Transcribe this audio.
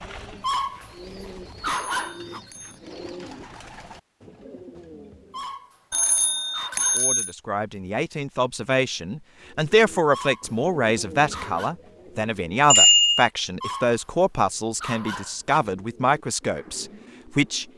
Order described in the 18th observation, and therefore reflects more rays of that colour than of any other faction if those corpuscles can be discovered with microscopes, which